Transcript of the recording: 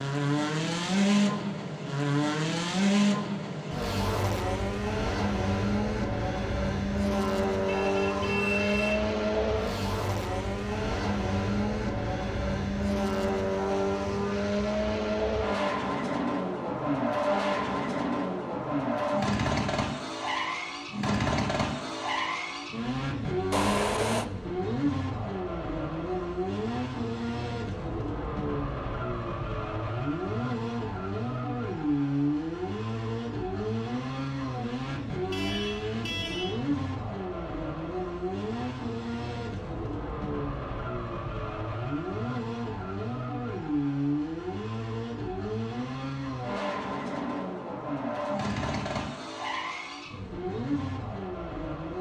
(no speech)